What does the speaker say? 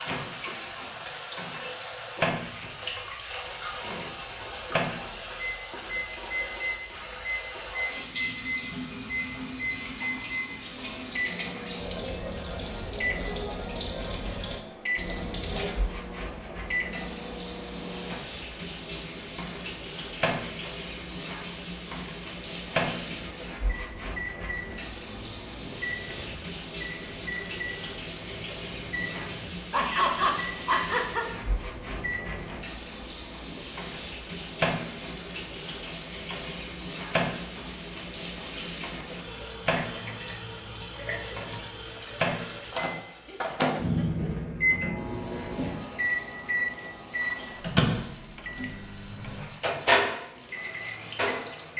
(no speech)